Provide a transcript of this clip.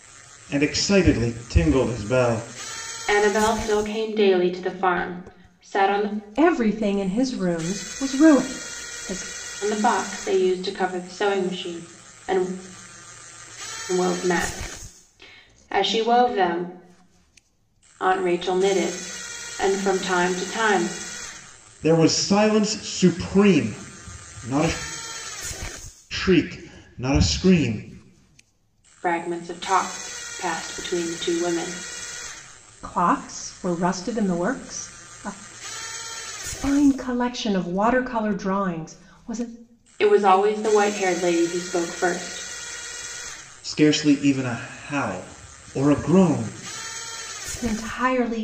and excitedly tingled his bell. Annabelle still came daily to the farm, sat on the... Everything in his rooms was ruined. On the box they used to cover the sewing machine, and wove mats. As she wove them, Aunt Rachel knitted, and from time to time... There was silence supreme. Not a shriek, not a scream. Fragments of talk passed between the two women. Clocks were rusted in the works. A fine collection of watercolor drawings was... It was always the white-haired lady who spoke first. Scarcely even a howl or a groan. Entirely